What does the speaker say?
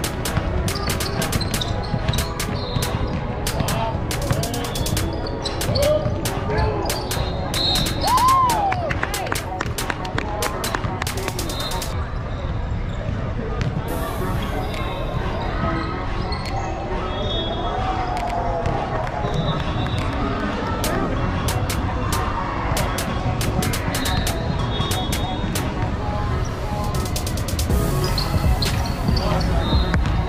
(no speech)